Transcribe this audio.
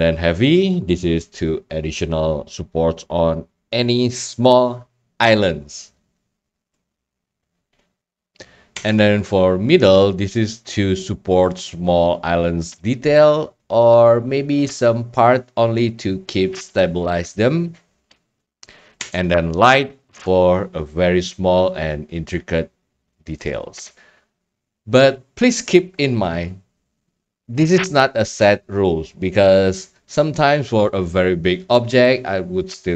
Then heavy, this is to additional supports on any small islands. And then for middle, this is to support small islands detail or maybe some part only to keep stabilize them. And then light for a very small and intricate details. But please keep in mind, this is not a set rules because sometimes for a very big object, I would still